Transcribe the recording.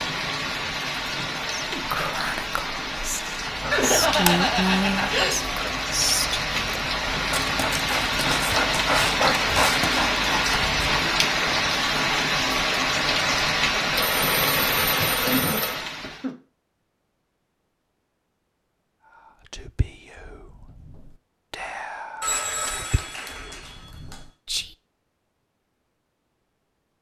Chronicles. Streetlights. To be you. Dare to be you.